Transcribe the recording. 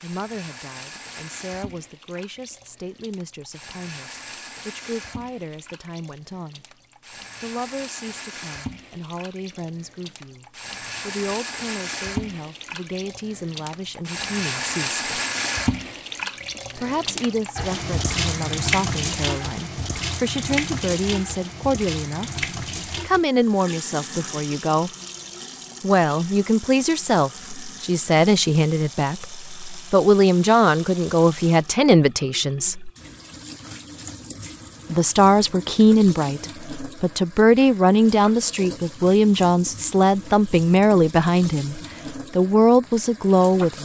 Her mother had died, and Sara was the gracious, stately mistress of Pinehurst, which grew quieter as the time went on. The lovers ceased to come, and holiday friends grew few. With the old Colonel's failing health, the gaieties and lavish entertaining ceased. Perhaps Edith's reference to her mother softened Caroline, for she turned to Bertie and said cordially enough, "Come in and warm yourself before you go." "Well, you can please yourself," she said as she handed it back. "But William John couldn't go if he had 10 invitations." The stars were keen and bright, but to Bertie, running down the street with William John's sled thumping merrily behind him, the world was aglow with